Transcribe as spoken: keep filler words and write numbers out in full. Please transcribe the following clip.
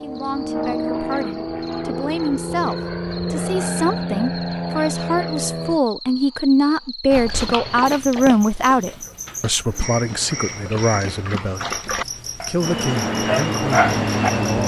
He longed to beg her pardon, to blame himself, to say something, for his heart was full and he could not bear to go out of the room without it. The rest were plotting secretly to rise in rebellion, kill the king and queen and all